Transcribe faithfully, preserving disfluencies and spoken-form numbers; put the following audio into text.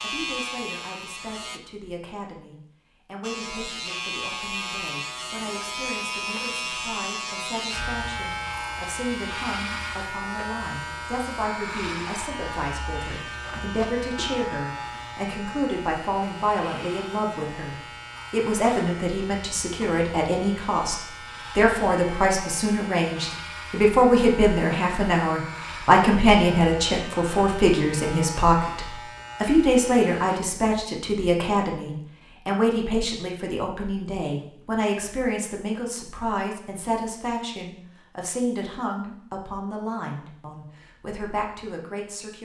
A few days later, I dispatched it to the academy and waited patiently for the opening day, when I experienced a mingled surprise and satisfaction of seeing the come upon the line. Dazzled by her beauty, I sympathized with her, endeavored to cheer her, and concluded by falling violently in love with her. It was evident that he meant to secure it at any cost. Therefore, the price was soon arranged, and before we had been there half an hour, my companion had a check for four figures in his pocket. A few days later, I dispatched it to the academy and waited patiently for the opening day, when I experienced the mingled surprise and satisfaction of seeing it hung upon the line, with her back to a great circular